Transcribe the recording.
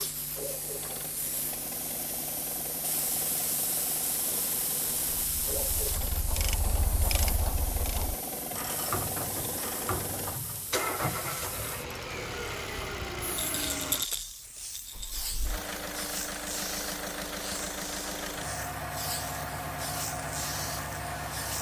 (no speech)